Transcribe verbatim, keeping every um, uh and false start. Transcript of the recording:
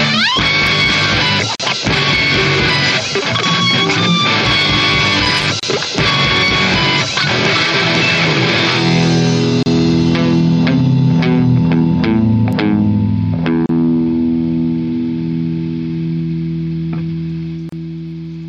(no speech)